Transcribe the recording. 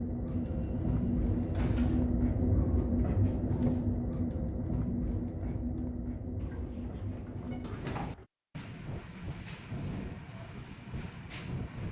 (no speech)